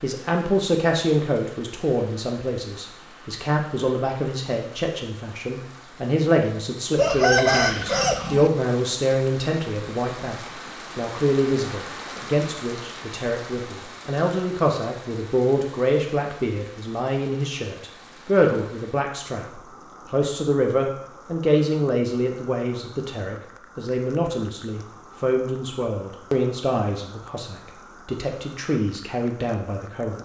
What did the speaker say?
His ample Circassian coat was torn in some places, his cap was on the back of his head Chechen fashion, and his leggings had slipped below his knees. The old man was staring intently at the white back, now clearly visible, against which the Terek rippled. An elderly Cossack with a bald, greyish-black beard was lying in his shirt, girdled with a black strap, close to the river and gazing lazily at the waves of the Terek as they monotonously foamed and swirled. The experienced eyes of the Cossack detected trees carried down by the current.